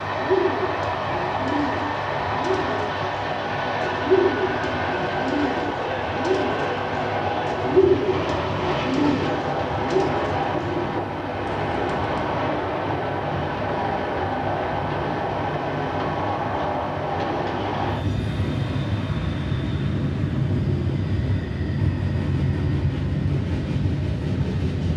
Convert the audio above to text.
(no speech)